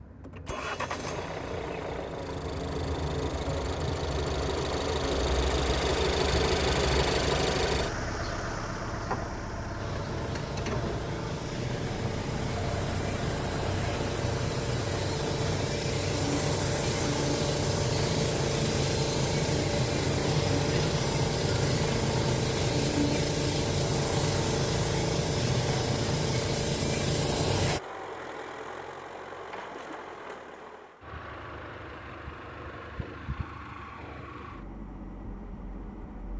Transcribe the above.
(no speech)